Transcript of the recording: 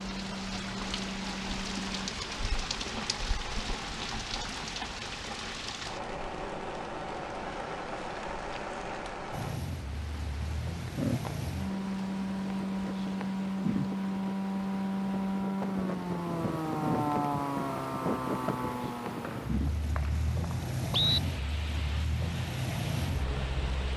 (no speech)